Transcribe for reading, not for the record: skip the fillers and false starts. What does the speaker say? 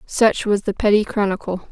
Such was the petty chronicle.